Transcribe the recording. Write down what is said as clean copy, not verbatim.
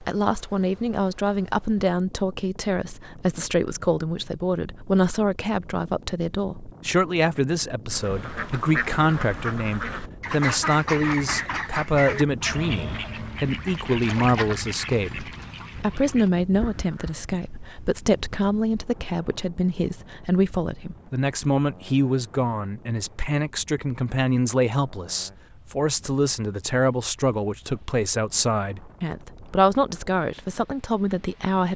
At last one evening I was driving up and down Torquay Terrace, as the street was called in which they boarded, when I saw a cab drive up to their door. Shortly after this episode, a Greek contractor named Themistokles Papadimitriou had an equally marvelous escape. Our prisoner made no attempt at escape, but stepped calmly into the cab which had been his, and we followed him. The next moment he was gone, and his panic-stricken companions lay helpless, forced to listen to the terrible struggle which took place outside. But I was not discouraged, for something told me that the hour had